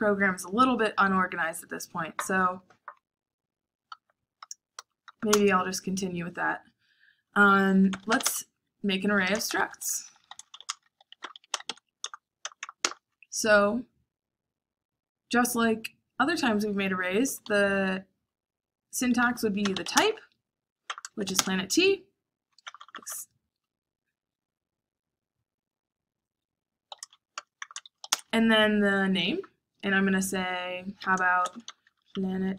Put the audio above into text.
program's a little bit unorganized at this point, so maybe I'll just continue with that. Let's make an array of structs. So just like other times we've made arrays, the syntax would be the type, which is planet T, and then the name, and I'm going to say, how about planet